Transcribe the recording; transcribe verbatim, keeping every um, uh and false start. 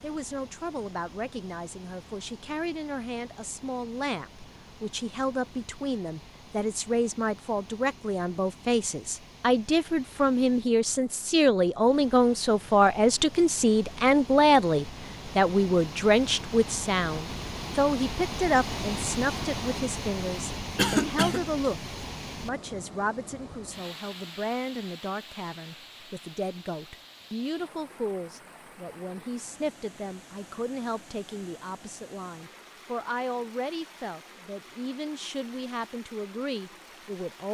There was no trouble about recognizing her, for she carried in her hand a small lamp, which she held up between them, that its rays might fall directly on both faces. I differed from him here sincerely, only going so far as to concede, and gladly, that we were drenched with sound. So he picked it up and snuffed it with his fingers, and held it aloof, much as Robinson Crusoe held the brand in the dark cavern with the dead goat. Beautiful fools, but when he sniffed at them, I couldn't help taking the opposite line, for I already felt that even should we happen to agree, it would